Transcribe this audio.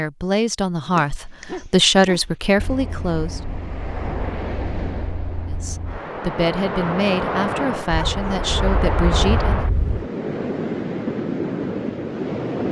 blazed on the hearth. The shutters were carefully closed. The bed had been made after a fashion that showed that Brigitte and